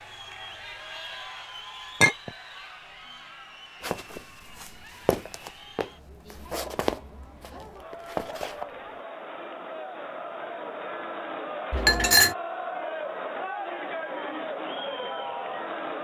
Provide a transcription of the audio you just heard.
(no speech)